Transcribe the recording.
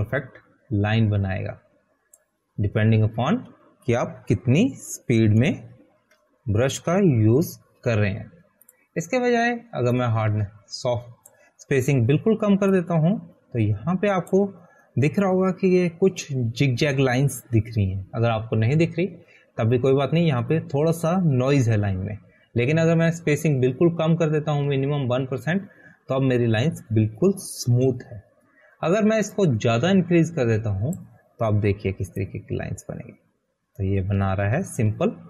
Perfect line बनाएगा, depending upon कि आप कितनी स्पीड में ब्रश का यूज़ कर रहे हैं। इसके बजाय अगर मैं हार्डनेस सॉफ्ट स्पेसिंग बिल्कुल कम कर देता हूँ तो यहाँ पे आपको दिख रहा होगा कि ये कुछ जिग जैग लाइन्स दिख रही हैं। अगर आपको नहीं दिख रही तब भी कोई बात नहीं, यहाँ पे थोड़ा सा नॉइज़ है लाइन में। लेकिन अगर मैं स्पेसिंग बिल्कुल कम कर देता हूँ, मिनिमम 1%, तो अब मेरी लाइन्स बिल्कुल स्मूथ है। अगर मैं इसको ज़्यादा इंक्रीज कर देता हूँ तो आप देखिए किस तरीके की लाइन्स बनेगी। तो ये बना रहा है सिंपल